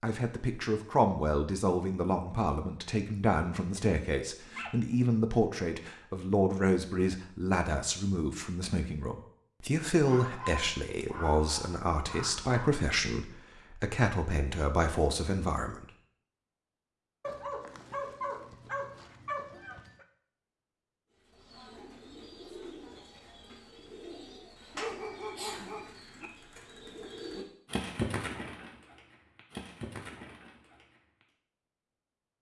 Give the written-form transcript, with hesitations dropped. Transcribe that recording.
I've had the picture of Cromwell dissolving the Long Parliament taken down from the staircase, and even the portrait of Lord Rosebery's Ladas removed from the smoking room. Theophil Ashley was an artist by profession, a cattle painter by force of environment.